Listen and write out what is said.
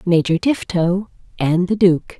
Major Tifto and the Duke.